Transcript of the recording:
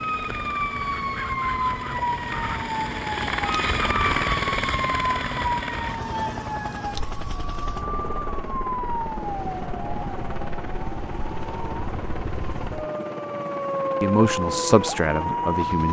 emotional substratum of the human